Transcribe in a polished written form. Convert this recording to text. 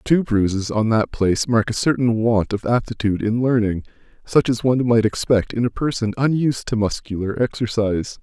2 bruises on that place mark a certain want of aptitude in learning, such as one might expect in a person unused to muscular exercise.